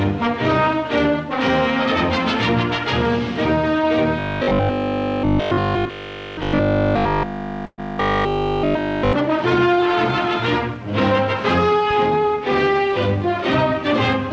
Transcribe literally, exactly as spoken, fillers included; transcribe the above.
(no speech)